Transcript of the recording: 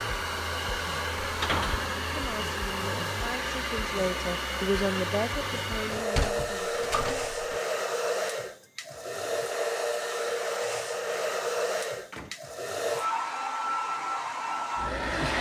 Later, he was on the deck of the pony.